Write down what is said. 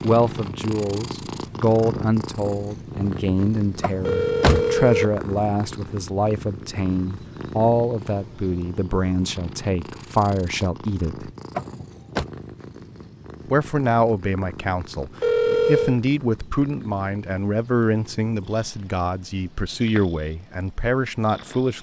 wealth of jewels, gold untold, and gained in terror, treasure at last with his life obtain. All of that booty the brand shall take, fire shall eat it. Wherefore now obey my counsel. If indeed with prudent mind and reverencing the blessed gods ye pursue your way, and perish not foolishly